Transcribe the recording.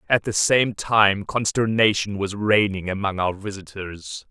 At the same time, consternation was reigning among our visitors.